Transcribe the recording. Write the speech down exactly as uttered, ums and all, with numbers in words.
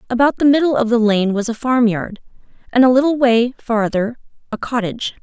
About the middle of the lane was a farmyard, and a little way farther, a cottage.